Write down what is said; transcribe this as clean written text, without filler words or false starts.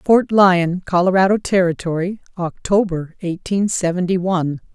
Fort Lyon, Colorado Territory, October 1871.